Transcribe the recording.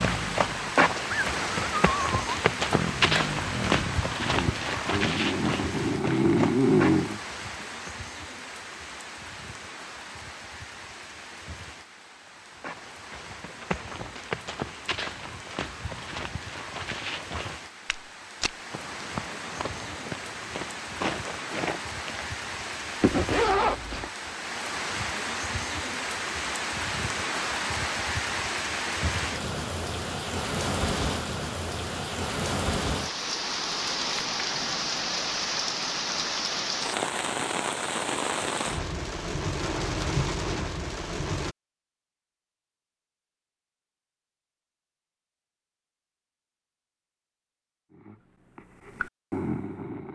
(no speech)